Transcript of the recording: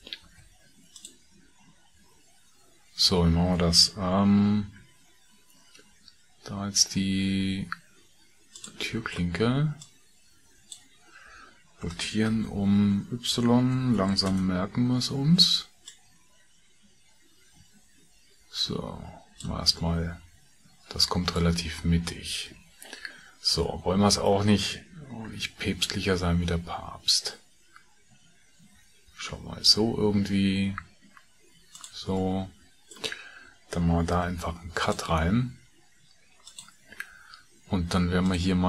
So, wie machen wir das? Da jetzt die Türklinke. Rotieren um Y. Langsam merken wir es uns. So, erstmal, das kommt relativ mittig. So, wollen wir es auch nicht päpstlicher sein wie der Papst. Schau mal, so irgendwie. So. Dann machen wir da einfach einen Cut rein. Und dann werden wir hier mal